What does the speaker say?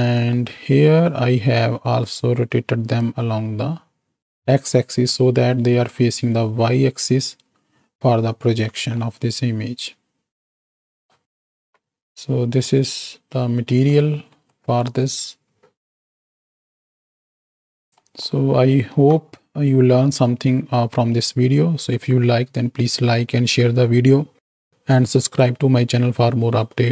and here I have also rotated them along the x-axis so that they are facing the y-axis for the projection of this image. So this is the material for this. So I hope you learn something from this video. So if you like, then please like and share the video and subscribe to my channel for more updates.